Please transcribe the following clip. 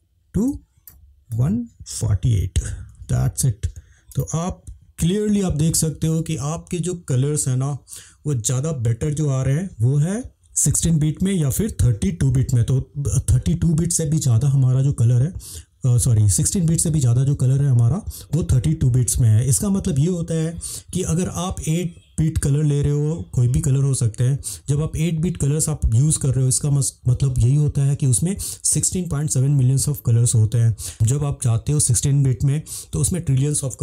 to 148. That's it. तो आप clearly आप देख सकते हो कि आपके जो कलर्स हैं ना वो ज़्यादा बेटर जो आ रहे हैं वो है 16 बिट में या फिर 32 बिट में. तो 32 बिट से भी ज़्यादा हमारा जो कलर है 16 बिट से भी ज़्यादा जो कलर है हमारा वो 32 बिट्स में है. इसका मतलब ये होता है कि अगर आप 8 बिट कलर ले रहे हो, कोई भी कलर हो सकते हैं, जब आप 8 बिट कलर्स आप यूज़ कर रहे हो इसका मतलब यही होता है कि उसमें 16.7 मिलियंस ऑफ कलर्स होते हैं. जब आप जाते हो 16 बिट में तो उसमें ट्रिलियंस ऑफ